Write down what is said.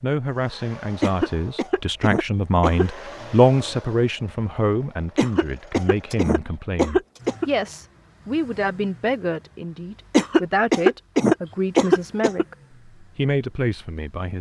No harassing anxieties, distraction of mind, long separation from home and kindred can make him complain. Yes, we would have been beggared, indeed. Without it, agreed Mrs. Merrick. He made a place for me by his